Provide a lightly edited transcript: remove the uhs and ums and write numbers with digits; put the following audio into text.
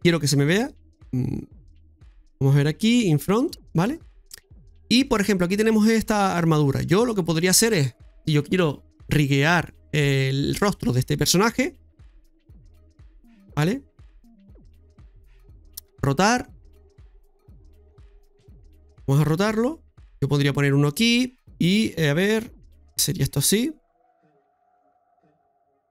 quiero que se me vea. Vamos a ver aquí, in front, ¿vale? Y por ejemplo, aquí tenemos esta armadura. Yo lo que podría hacer es, si yo quiero riguear el rostro de este personaje, ¿vale? Rotar. Vamos a rotarlo. Yo podría poner uno aquí y a ver, sería esto así.